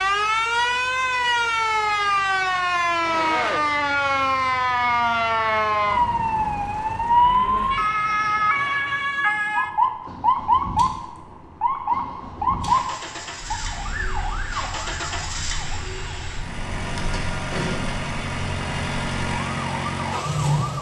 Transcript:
(no speech)